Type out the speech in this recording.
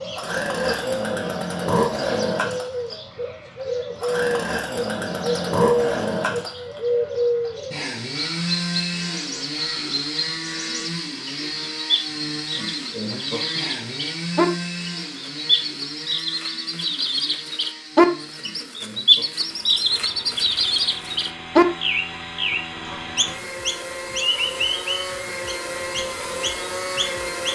(no speech)